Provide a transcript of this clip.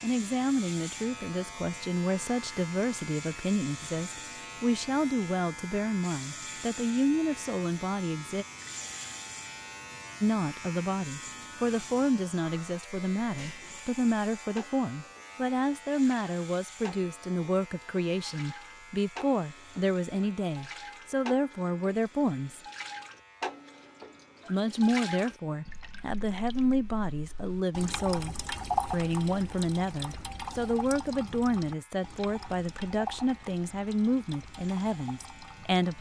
In examining the truth of this question where such diversity of opinion exists, we shall do well to bear in mind that the union of soul and body exists not of the body, for the form does not exist for the matter, but the matter for the form. But as their matter was produced in the work of creation, before there was any day, so therefore were their forms. Much more therefore have the heavenly bodies a living soul, separating one from another, so the work of adornment is set forth by the production of things having movement in the heavens, and